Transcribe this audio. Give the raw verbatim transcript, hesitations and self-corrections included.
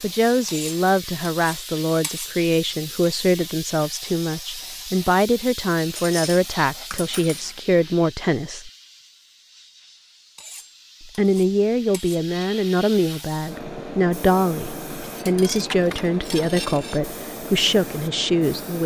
But Josie loved to harass the lords of creation who asserted themselves too much, and bided her time for another attack till she had secured more tennis. And in a year you'll be a man and not a meal bag. Now Dolly. And Missus Joe turned to the other culprit, who shook in his shoes and